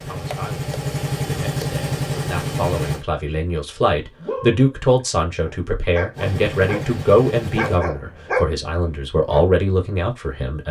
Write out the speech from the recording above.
sometime the next day. That following Clavileño's flight, the Duke told Sancho to prepare and get ready to go and be governor, for his islanders were already looking out for him